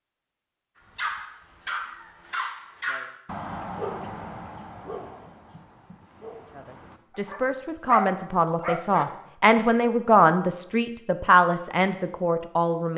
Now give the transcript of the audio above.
dispersed with comments upon what they saw. And when they were gone, the street, the palace, and the court all remained